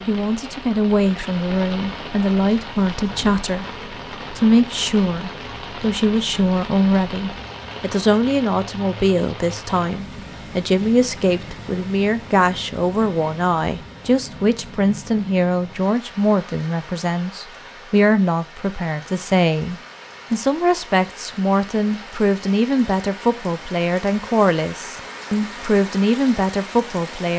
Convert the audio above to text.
He wanted to get away from the room and the light-hearted chatter, to make sure, though she was sure already. It was only an automobile this time, and Jimmy escaped with a mere gash over one eye. Just which Princeton hero George Morton represents, we are not prepared to say. In some respects, Morton proved an even better football player than Corliss.